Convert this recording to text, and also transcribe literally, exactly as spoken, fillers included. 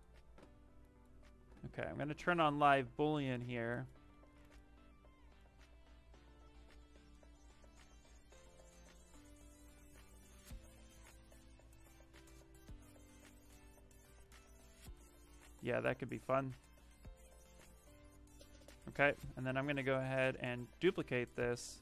Okay, I'm going to turn on live Boolean here. Yeah, that could be fun. Okay, and then I'm going to go ahead and duplicate this.